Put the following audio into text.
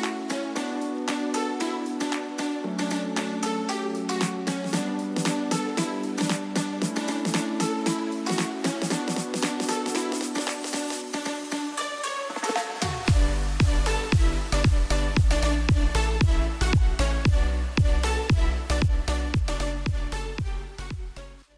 (no speech)